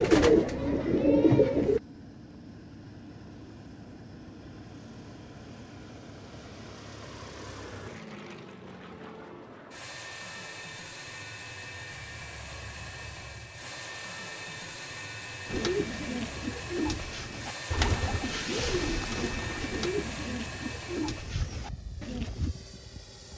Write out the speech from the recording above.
(no speech)